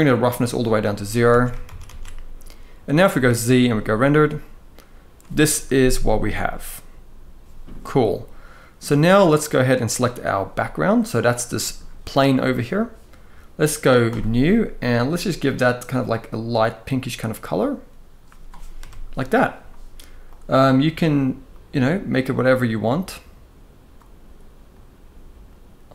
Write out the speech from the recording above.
Bring the roughness all the way down to 0. And now if we go Z and we go rendered, this is what we have. Cool. So now let's go ahead and select our background. So that's this plane over here. Let's go new and let's just give that kind of like a light pinkish kind of color, like that. You can, make it whatever you want.